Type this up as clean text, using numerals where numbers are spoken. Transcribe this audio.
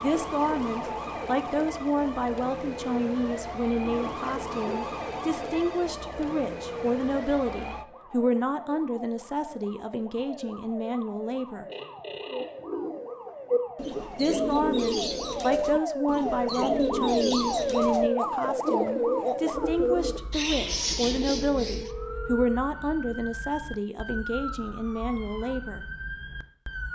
This garment, like those worn by wealthy Chinese when in native costume, distinguished the rich or the nobility, who were not under the necessity of engaging in manual labor. This garment, like those worn by wealthy Chinese when in native costume, distinguished the rich or the nobility, who were not under the necessity of engaging in manual labor.